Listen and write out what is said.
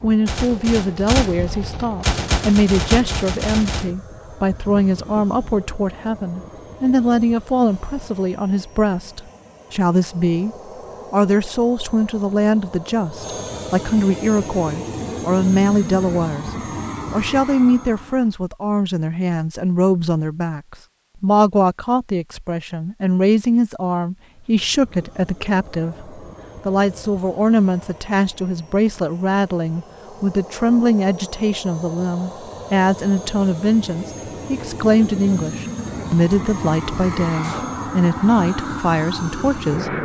When in full view of the Delawares he stopped and made a gesture of amity by throwing his arm upward toward heaven, and then letting it fall impressively on his breast. "Shall this be? Are their souls to enter the land of the just, like hungry Iroquois or unmanly Delawares, or shall they meet their friends with arms in their hands and robes on their backs?" Magua caught the expression, and raising his arm, he shook it at the captive, the light silver ornaments attached to his bracelet rattling with the trembling agitation of the limb, as, in a tone of vengeance, he exclaimed in English, "Permitted the light by day, and at night fires and torches